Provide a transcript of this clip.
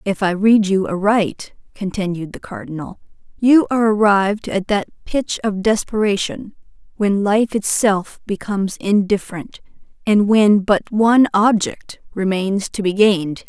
If I read you aright, continued the cardinal, you are arrived at that pitch of desperation when life itself becomes indifferent, and when but one object remains to be gained